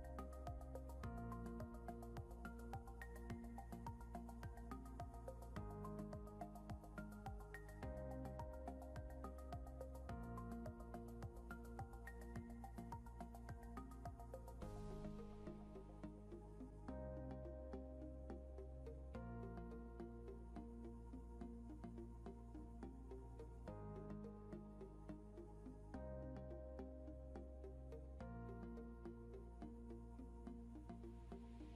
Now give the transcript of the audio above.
(no speech)